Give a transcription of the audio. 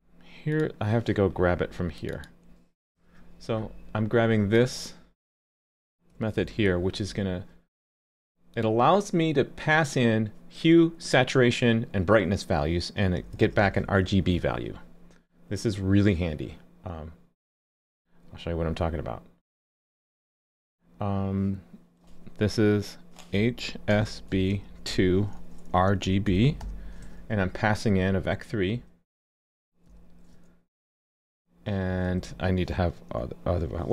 Here, I have to go grab it from here. So I'm grabbing this method here, which is gonna, it allows me to pass in hue, saturation, and brightness values and get back an RGB value. This is really handy. I'll show you what I'm talking about. This is HSB2 RGB, and I'm passing in a VEC3. And I need to have other